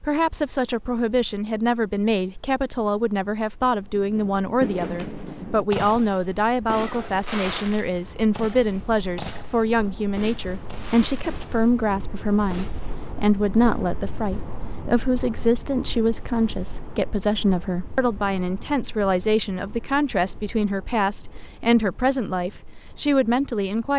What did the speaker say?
Perhaps if such a prohibition had never been made, Capitola would never have thought of doing the one or the other. But we all know the diabolical fascination there is in forbidden pleasures for young human nature. And she kept firm grasp of her mind, and would not let the fright, of whose existence she was conscious, get possession of her. Startled by an intense realization of the contrast between her past and her present life, she would mentally inquire